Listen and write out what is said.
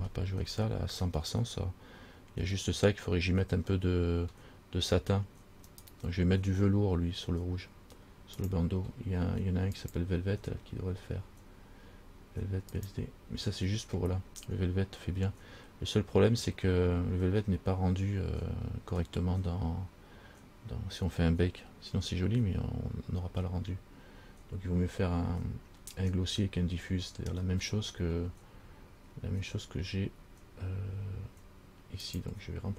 On va pas jouer avec ça, là, à 100%, ça. Il y a juste ça qu'il faudrait que j'y mette un peu de satin. Donc je vais mettre du velours, lui, sur le rouge. Sur le bandeau. Il y en a un qui s'appelle Velvet, qui devrait le faire. Velvet PSD. Mais ça, c'est juste pour là. Le Velvet fait bien. Le seul problème, c'est que le Velvet n'est pas rendu correctement si on fait un bake. Sinon, c'est joli, mais on n'aura pas le rendu. Donc il vaut mieux faire un glossy avec un diffuse, c'est-à-dire la même chose que j'ai ici. Donc je vais remplacer